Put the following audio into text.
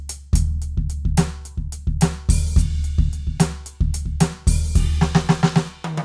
(no speech)